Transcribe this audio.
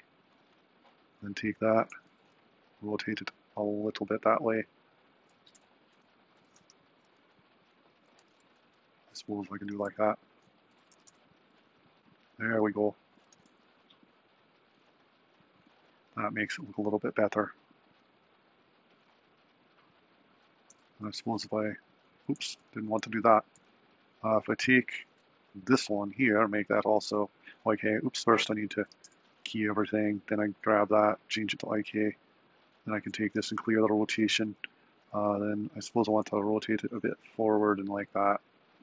Then take that, rotate it a little bit that way. I suppose I can do like that. There we go. That makes it look a little bit better. And I suppose if I, oops, didn't want to do that. If I take this one here, make that also YK. Oops, first I need to key everything. Then I grab that, change it to YK. Then I can take this and clear the rotation. Then I suppose I want to rotate it a bit forward and like that.